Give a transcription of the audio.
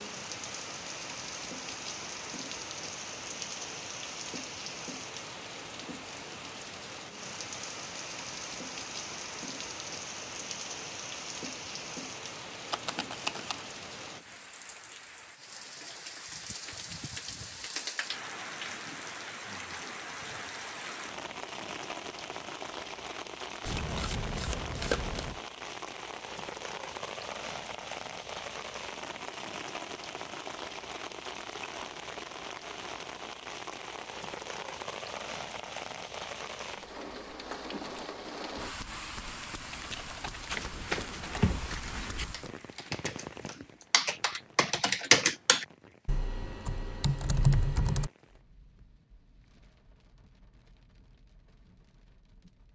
(no speech)